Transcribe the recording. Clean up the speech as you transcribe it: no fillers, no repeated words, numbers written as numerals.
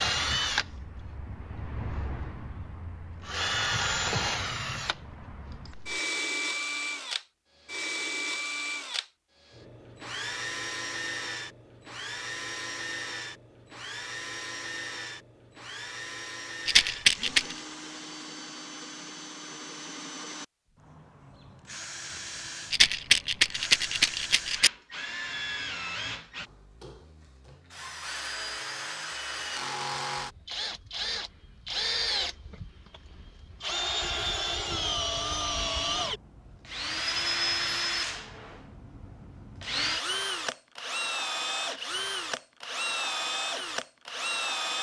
(no speech)